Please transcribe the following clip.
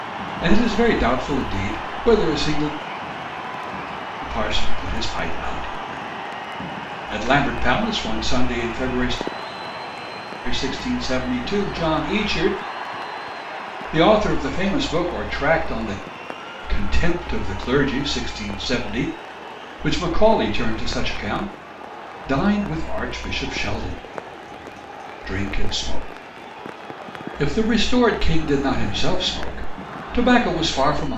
and it is very doubtful indeed whether a single parson put his pipe out. At Lambert Palace one Sunday in February 1672, John Eachard, the author of the famous book or tract on the Contempt of the Clergy, 1670, which Macaulay turned to such account, dined with Archbishop Sheldon. Drink and smoke. If the restored king did not himself smoke, tobacco was far from